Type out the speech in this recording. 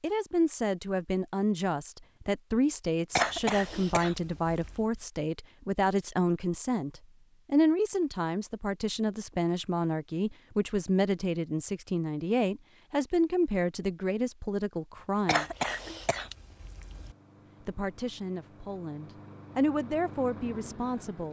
It has been said to have been unjust that 3 states should have combined to divide a 4th state without its own consent. And in recent times, the partition of the Spanish monarchy, which was meditated in 1698, has been compared to the greatest political crime, the partition of Poland, and it would therefore be responsible